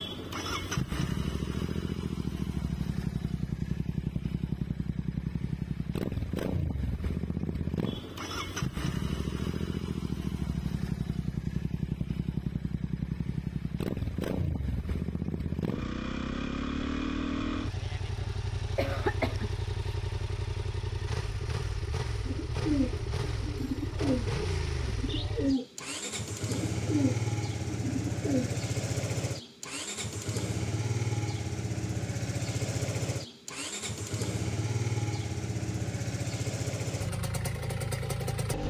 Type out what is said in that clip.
(no speech)